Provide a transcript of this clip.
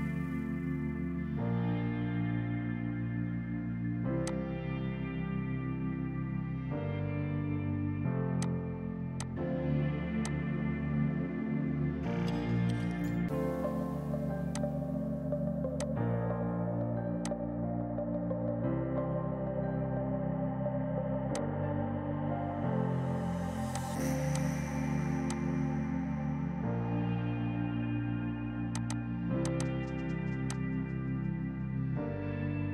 (no speech)